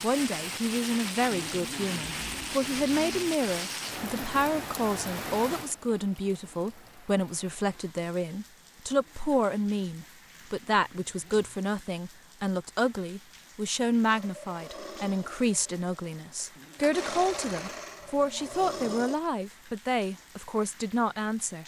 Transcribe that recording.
One day he was in a very good humour, for he had made a mirror with the power of causing all that was good and beautiful, when it was reflected therein, to look poor and mean, but that which was good for nothing and looked ugly was shown magnified and increased in ugliness. Gerda called to them, for she thought they were alive, but they, of course, did not answer.